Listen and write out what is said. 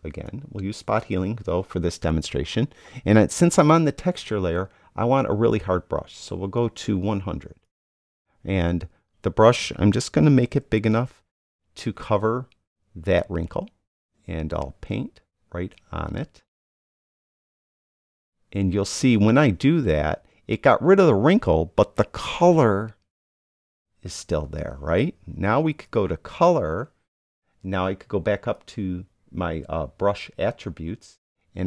again. We'll use spot healing though for this demonstration. And since I'm on the texture layer, I want a really hard brush. So we'll go to 100. And the brush, I'm just going to make it big enough to cover that wrinkle. And I'll paint right on it. And you'll see when I do that, it got rid of the wrinkle, but the color is still there, right? Now we could go to color. Now I could go back up to my brush attributes, and